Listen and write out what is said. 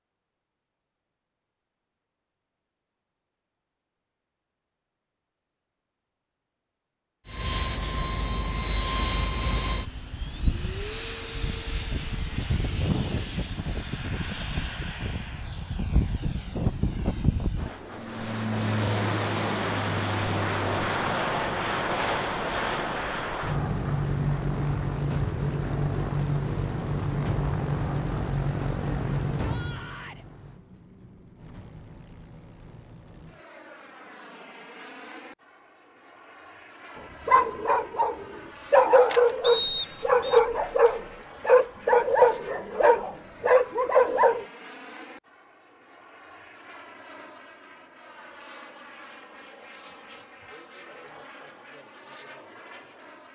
(no speech)